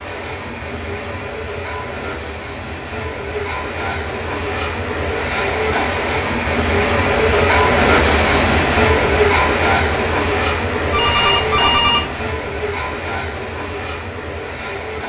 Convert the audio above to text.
(no speech)